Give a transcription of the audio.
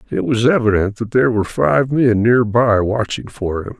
It was evident that there were 5 men nearby watching for him.